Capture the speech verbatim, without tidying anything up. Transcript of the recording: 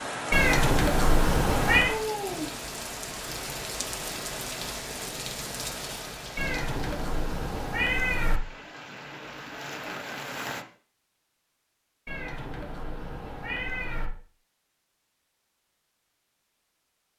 (no speech)